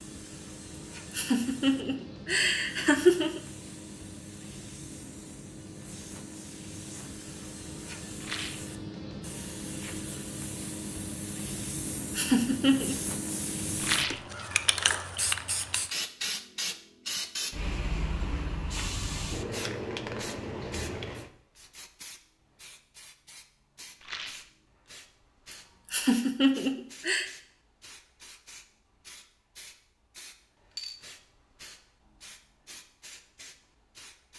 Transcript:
(no speech)